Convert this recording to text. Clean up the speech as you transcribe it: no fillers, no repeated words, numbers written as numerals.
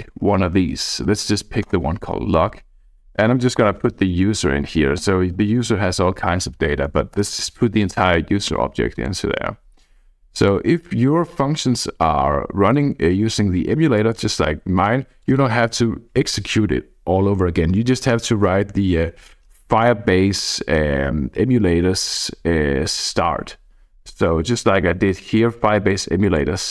pick one of these. So let's just pick the one called log. And I'm just going to put the user in here. So the user has all kinds of data, but let's just put the entire user object into there. So if your functions are running using the emulator, just like mine, you don't have to execute it all over again. You just have to write the Firebase emulators start. So just like I did here, Firebase emulators